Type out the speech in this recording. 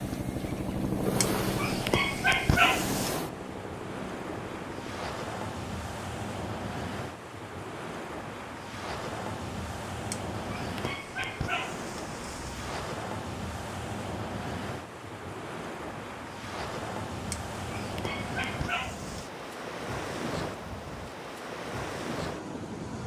(no speech)